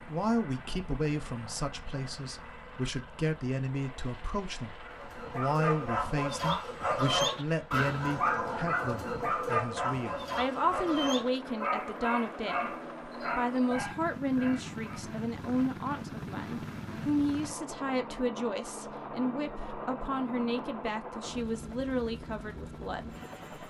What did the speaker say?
While we keep away from such places, we should get the enemy to approach them. While we face them, we should let the enemy have them in his rear. I have often been awakened at the dawn of day by the most heart-rending shrieks of an own aunt of mine, whom he used to tie up to a joist and whip upon her naked back till she was literally covered with blood.